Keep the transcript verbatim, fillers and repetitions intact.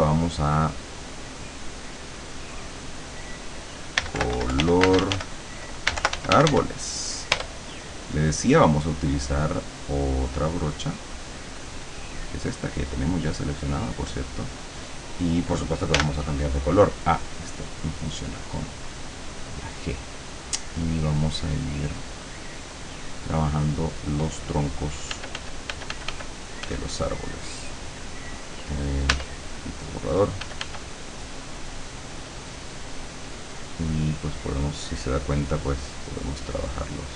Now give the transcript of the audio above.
vamos a color árboles. Le decía, vamos a utilizar otra brocha, que es esta que tenemos ya seleccionada, por cierto, y por supuesto que vamos a cambiar de color. Ah, esto no funciona con la G, y vamos a ir trabajando los troncos de los árboles. Eh, el borrador, y pues podemos, si se da cuenta, pues podemos trabajarlos